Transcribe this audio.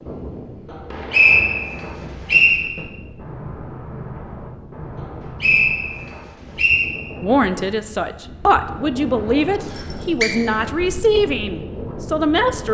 warranted as such. But would you believe it? He was not receiving. So the master